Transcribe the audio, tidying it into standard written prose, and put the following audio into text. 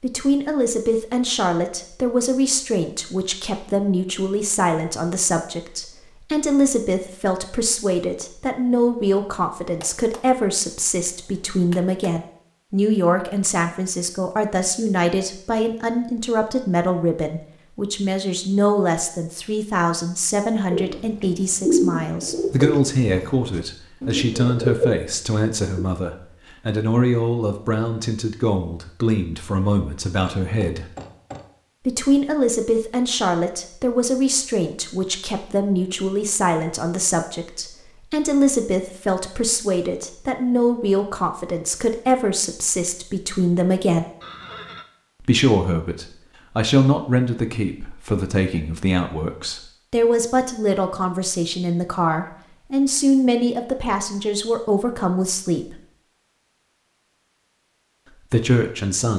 Between Elizabeth and Charlotte there was a restraint which kept them mutually silent on the subject, and Elizabeth felt persuaded that no real confidence could ever subsist between them again. New York and San Francisco are thus united by an uninterrupted metal ribbon, which measures no less than 3,786 miles. The girls here caught it as she turned her face to answer her mother, and an aureole of brown-tinted gold gleamed for a moment about her head. Between Elizabeth and Charlotte there was a restraint which kept them mutually silent on the subject, and Elizabeth felt persuaded that no real confidence could ever subsist between them again. Be sure, Herbert, I shall not render the keep for the taking of the outworks. There was but little conversation in the car, and soon many of the passengers were overcome with sleep. The Church and Son